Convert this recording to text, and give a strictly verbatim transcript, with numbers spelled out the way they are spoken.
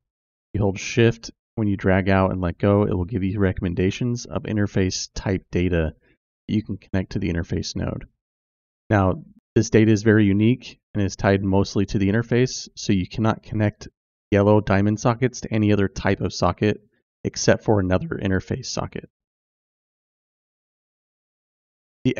You hold shift when you drag out and let go, it will give you recommendations of interface type data that you can connect to the interface node. Now, this data is very unique and is tied mostly to the interface, so you cannot connect yellow diamond sockets to any other type of socket except for another interface socket. The